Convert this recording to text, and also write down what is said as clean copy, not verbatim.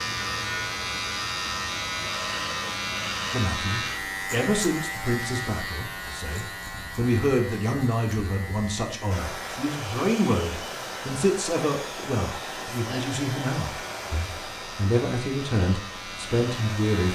Sir Matthew, ever since the Prince's battle, say, when we heard that young Nigel had won such honour, he is brainward, and sits ever, well, as you see him now. And ever as he returned, spent and weary